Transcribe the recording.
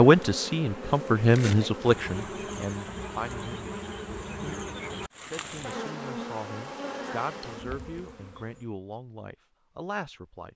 I went to see and comfort him in his affliction, and, finding him in great tears, said to him as soon as I saw him, "God preserve you and grant you a long life." "Alas!" replied